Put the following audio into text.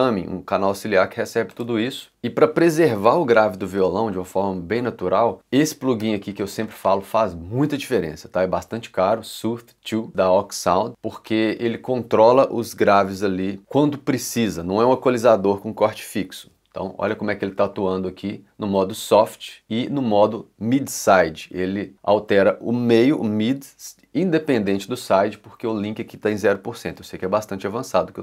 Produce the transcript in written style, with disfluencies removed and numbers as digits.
um canal ciliar que recebe tudo isso. E para preservar o grave do violão de uma forma bem natural, esse plugin aqui que eu sempre falo faz muita diferença, tá? É bastante caro, Sooth 2 da Oxsound, porque ele controla os graves ali quando precisa, não é um equalizador com corte fixo. Então, olha como é que ele está atuando aqui no modo soft e no modo mid-side. Ele altera o meio, o mid, independente do side, porque o link aqui está em 0%. Eu sei que é bastante avançado.